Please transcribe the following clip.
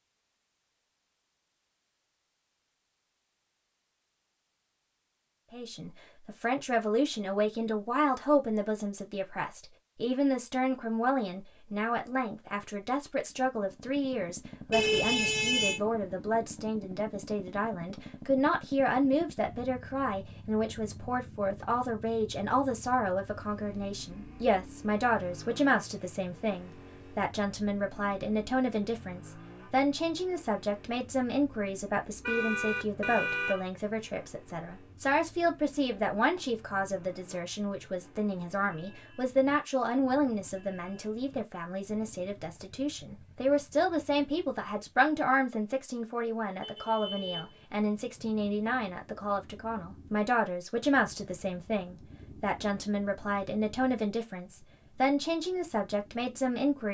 The French Revolution awakened a wild hope in the bosoms of the oppressed. Even the stern Cromwellian, now at length, after a desperate struggle of 3 years, left the undisputed lord of the blood-stained and devastated island, could not hear unmoved that bitter cry, in which was poured forth all the rage and all the sorrow of a conquered nation. "Yes, my daughters, which amounts to the same thing," that gentleman replied in a tone of indifference; then, changing the subject, made some inquiries about the speed and safety of the boat, the length of her trips, etc. Sarsfield perceived that one chief cause of the desertion which was thinning his army was the natural unwillingness of the men to leave their families in a state of destitution. They were still the same people that had sprung to arms in 1641 at the call of O'Neill, and in 1689 at the call of Tyrconnell. "My daughters, which amounts to the same thing," that gentleman replied in a tone of indifference; then, changing the subject, made some inquiries